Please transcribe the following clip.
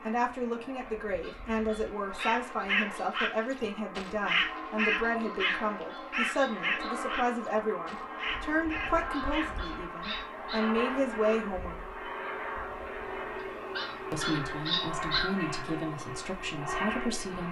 And after looking at the grave, and as it were satisfying himself that everything had been done, and the bread had been crumbled, he suddenly, to the surprise of everyone, turned quite composedly even, and made his way homeward. Meantime asked Antonio to give him his instructions how to proceed on